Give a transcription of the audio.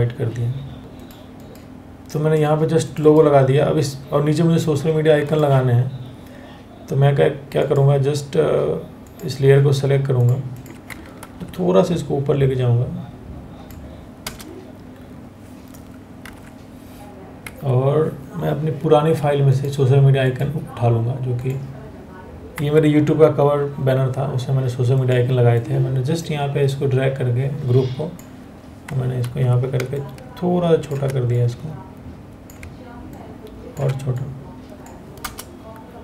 कर दिया। तो मैंने यहाँ पे जस्ट लोगो लगा दिया। अब इस और नीचे मुझे सोशल मीडिया आइकन लगाने हैं, तो मैं क्या करूँगा, जस्ट इस लेयर को सेलेक्ट करूँगा, थोड़ा सा इसको ऊपर लेके जाऊँगा और मैं अपनी पुरानी फाइल में से सोशल मीडिया आइकन उठा लूँगा, जो कि ये मेरे यूट्यूब का कवर बैनर था, उसमें मैंने सोशल मीडिया आइकन लगाए थे। मैंने जस्ट यहाँ पे इसको ड्रैग करके ग्रुप को मैंने इसको यहाँ पे करके थोड़ा छोटा कर दिया इसको, और छोटा।